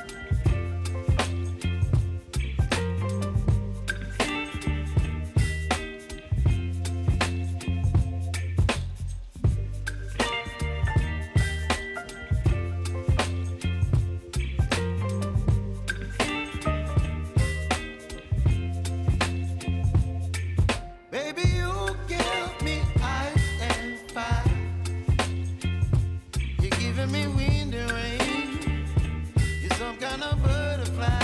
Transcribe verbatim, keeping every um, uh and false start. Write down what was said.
Me wind and rain, you're some kind of bird.